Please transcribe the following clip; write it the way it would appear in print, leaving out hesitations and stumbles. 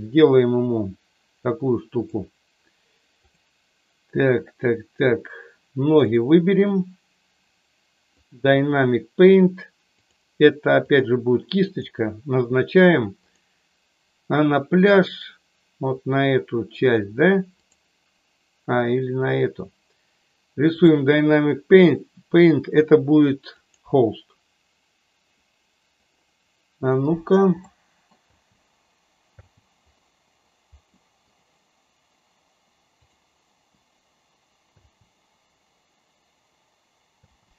Сделаем ему такую штуку. Так. Ноги выберем. Dynamic Paint. Это опять же будет кисточка. Назначаем. А на пляж, вот на эту часть, да? Или на эту. Рисуем Dynamic Paint. Это будет холст. А ну-ка.